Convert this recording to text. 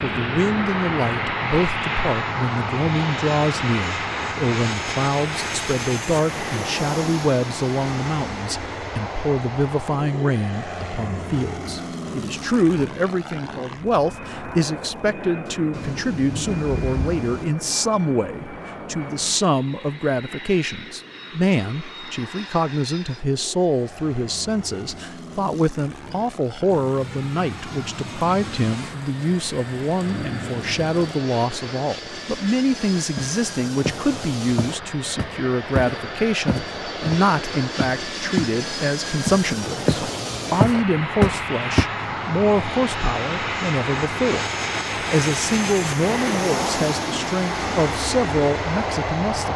For the wind and the light both depart when the gloaming draws near, or when the clouds spread their dark and shadowy webs along the mountains and pour the vivifying rain upon the fields. It is true that everything called wealth is expected to contribute sooner or later in some way to the sum of gratifications. Man, chiefly cognizant of his soul through his senses, thought with an awful horror of the night which deprived him of the use of one and foreshadowed the loss of all. But many things existing which could be used to secure a gratification are not, in fact, treated as consumption goods. Bodied in horseflesh, more horsepower than ever before, as a single Norman horse has the strength of several Mexican mustangs.